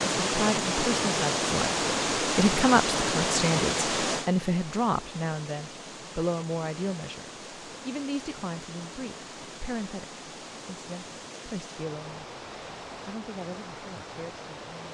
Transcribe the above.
applied to the personal side of his life. It had come up to the correct standards, and if it had dropped, now and then, below a more ideal measure, even these declines had been brief, parenthetic, incidental, placed below. I don't think I've ever before cared to